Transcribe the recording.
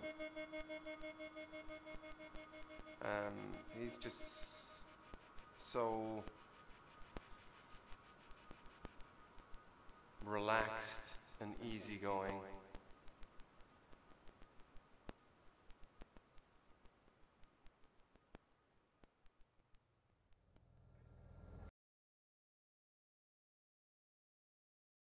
And he's just so relaxed and easygoing.